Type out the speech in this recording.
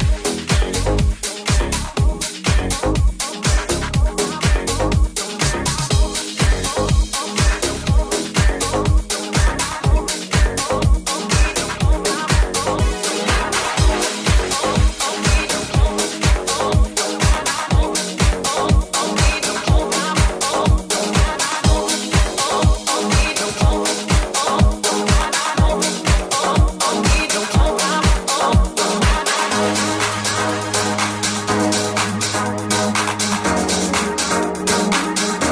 (no speech)